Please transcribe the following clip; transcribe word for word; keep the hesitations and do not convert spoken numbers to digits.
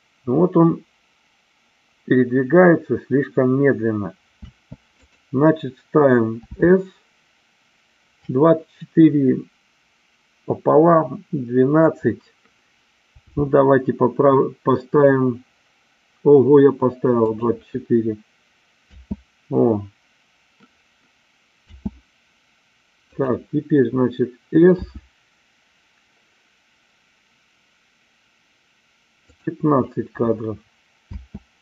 Но вот он передвигается слишком медленно. Значит, ставим S двадцать четыре пополам двенадцать. Ну, давайте поправ... поставим. Ого, я поставил двадцать четыре. О. Так, теперь, значит, S пятнадцать кадров.